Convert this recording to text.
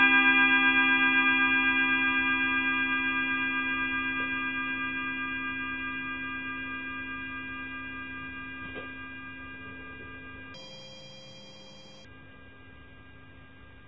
(no speech)